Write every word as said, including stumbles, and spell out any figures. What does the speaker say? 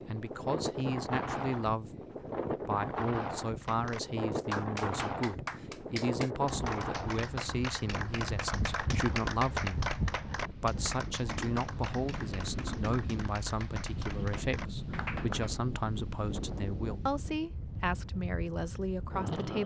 And because he is naturally loved by all so far as he is the universal good, it is impossible that whoever sees him in his essence should not love him, but such as do not behold his essence know him by some particular effects, which are sometimes opposed to their will. Elsie? Asked Mary Leslie across the table.